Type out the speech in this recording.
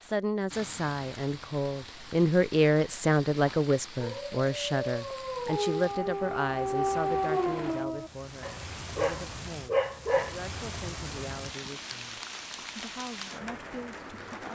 Sudden as a sigh and cold. In her ear it sounded like a whisper or a shudder, and she lifted up her eyes and saw the darkening dell before her. And with a pang, a dreadful sense of reality returned. The house was not built to keep